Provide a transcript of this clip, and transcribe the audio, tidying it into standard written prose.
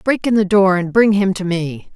Break in the door and bring him to me."